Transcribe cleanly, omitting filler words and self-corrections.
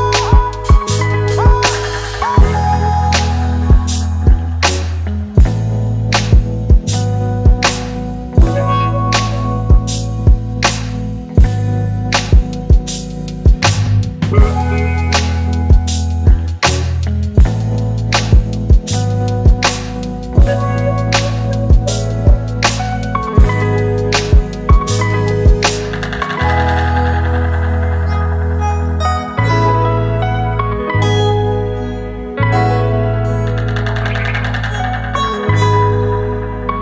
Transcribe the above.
(no speech)